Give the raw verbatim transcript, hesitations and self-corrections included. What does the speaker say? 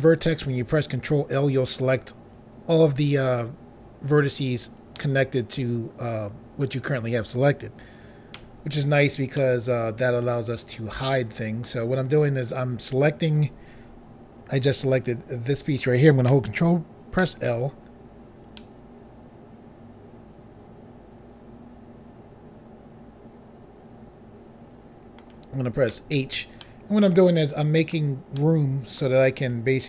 vertex, when you press Control L, you'll select all of the uh, vertices connected to uh, what you currently have selected, which is nice because uh, that allows us to hide things. So what I'm doing is I'm selecting, I just selected this piece right here. I'm going to hold Control, press L. I'm going to press H. And what I'm doing is I'm making room so that I can basically